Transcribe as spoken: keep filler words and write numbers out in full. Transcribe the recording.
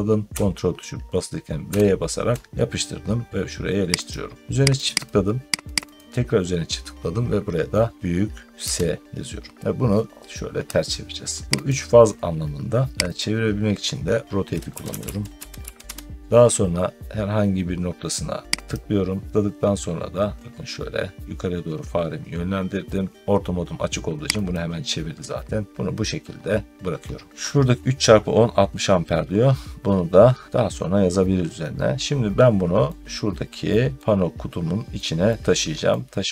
Kontrol tuşu basılıyken V'ye basarak yapıştırdım ve şuraya yerleştiriyorum. Üzerine çift tıkladım. Tekrar üzerine çift tıkladım ve buraya da büyük S yazıyorum. Ve bunu şöyle ters çevireceğiz. Bu üç faz anlamında. Yani çevirebilmek için de rotate'i kullanıyorum. Daha sonra herhangi bir noktasına tıklıyorum. Tıkladıktan sonra da bakın şöyle yukarıya doğru faremi yönlendirdim. Orta modum açık olduğu için bunu hemen çevirdi zaten. Bunu bu şekilde bırakıyorum. Şuradaki üç çarpı on altmış amper diyor. Bunu da daha sonra yazabiliriz üzerine. Şimdi ben bunu şuradaki pano kutumun içine taşıyacağım. Taşı